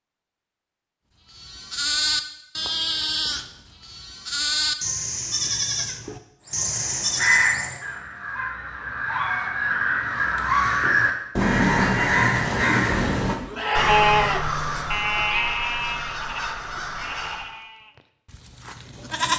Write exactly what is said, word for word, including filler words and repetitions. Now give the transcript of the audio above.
(no speech)